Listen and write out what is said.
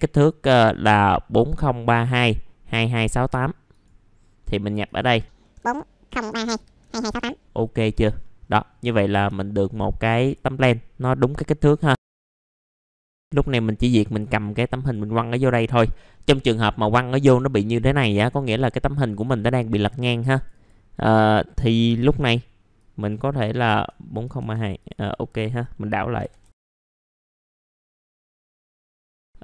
kích thước là 4032 2268 thì mình nhập ở đây 4032 2268. Ok chưa? Đó, như vậy là mình được một cái tấm len nó đúng cái kích thước ha. Lúc này mình chỉ việc mình cầm cái tấm hình mình quăng ở vô đây thôi. Trong trường hợp mà quăng ở vô nó bị như thế này á, có nghĩa là cái tấm hình của mình nó đang bị lật ngang ha. Thì lúc này mình có thể là 4032 ok ha, mình đảo lại.